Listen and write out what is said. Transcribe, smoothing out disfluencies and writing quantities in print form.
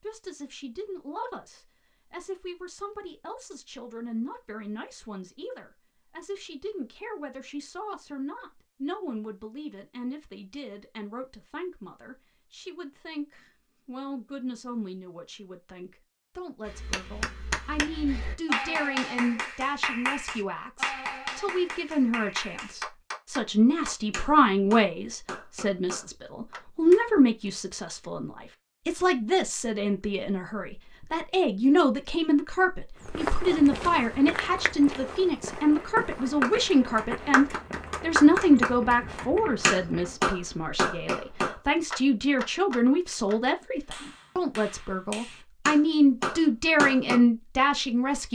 just as if she didn't love us, as if we were somebody else's children and not very nice ones either, as if she didn't care whether she saw us or not. No one would believe it, and if they did, and wrote to thank Mother, she would think, well, goodness only knew what she would think. Don't let's burgle. I mean, do daring and dashing rescue acts, till we've given her a chance. Such nasty prying ways, said Mrs. Biddle, will never make you successful in life. It's like this, said Anthea in a hurry. That egg, you know, that came in the carpet. We put it in the fire, and it hatched into the phoenix, and the carpet was a wishing carpet, and... There's nothing to go back for, said Miss Peasemarsh gaily. Thanks to you dear children, we've sold everything. Don't let's burgle. I mean, do daring and dashing rescue